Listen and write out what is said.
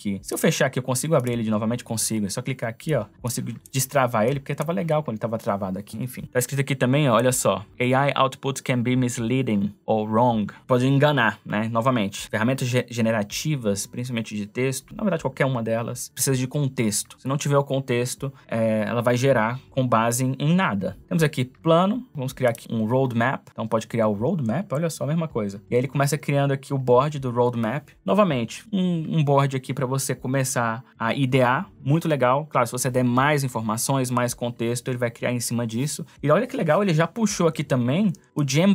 aqui. Se eu fechar aqui, eu consigo abrir ele novamente? Consigo. É só clicar aqui, ó. Consigo destravar ele, porque tava legal quando ele tava travado aqui. Enfim. Tá escrito aqui também, ó. Olha só. AI output can be misleading or wrong. Pode enganar, né? Novamente. Ferramentas generativas, principalmente de texto, na verdade, qualquer uma delas, precisa de contexto. Se não tiver o contexto, ela vai gerar com base em nada. Temos aqui plano. Vamos criar aqui um roadmap. Então, pode criar o roadmap. Olha só, a mesma coisa. E aí, ele começa criando aqui o board do roadmap. Novamente, um board aqui para você começar a idear. Muito legal. Claro, se você der mais informações, mais contexto, ele vai criar em cima disso. E olha que legal, ele já puxou aqui também o Gem